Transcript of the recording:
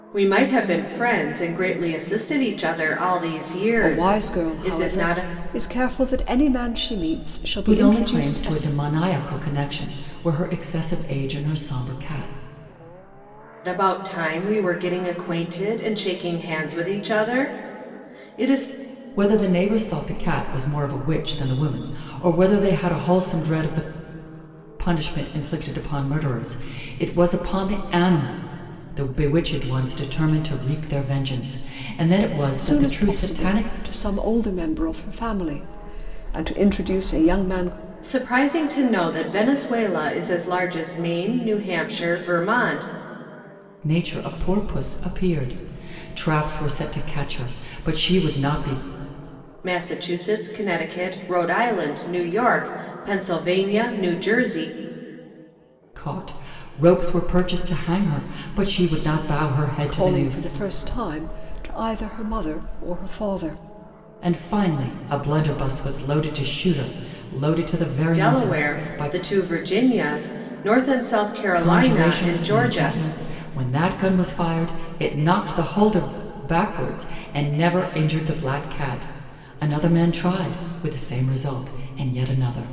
We might have been friends, and greatly assisted each other all these years. A wise girl, however, is careful that any man she meets shall be introduced to a demoniacal connection were her excessive age and her somber cat. About time we were getting acquainted and shaking hands with each other. It is... Whether the neighbors thought the cat was more of a witch than the woman, or whether they had a wholesome dread of the punishment inflicted upon murderers, it was upon the animal the bewitched ones determined to wreak their vengeance, and then it was that the true satanic... to some older member of her family, and to introduce a young man... Surprising to know that Venezuela is as large as Maine, New Hampshire, Vermont. Nature, a poor puss, appeared. Traps were set to catch her, but she would not be... Massachusetts, Connecticut, Rhode Island, New York, Pennsylvania, New Jersey. Caught. Ropes were purchased to hang her, but she would not bow her head to the noose. For the first time to either her mother or her father. And finally, a blunderbuss was loaded to shoot her, loaded to the very Delaware, by the two Virginias, North and South Carolina, and Georgia. When that gun was fired, it knocked the holder backwards and never injured the black cat. Another man tried, with the same result, and yet another.